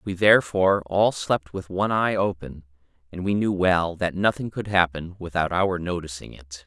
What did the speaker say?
We therefore all slept with one eye open, and we knew well that nothing could happen without our noticing it.